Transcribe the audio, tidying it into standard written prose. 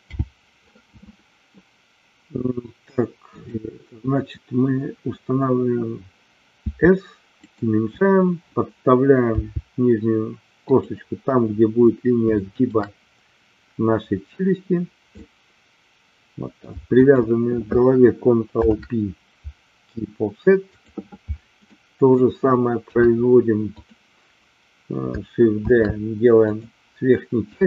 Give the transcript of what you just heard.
Так, значит, мы устанавливаем S, уменьшаем, подставляем нижнюю косточку там, где будет линия сгиба нашей челюсти. Вот так. Привязываем к голове Ctrl-P, Keep Offset. То же самое производим, Shift-D, делаем с верхней части.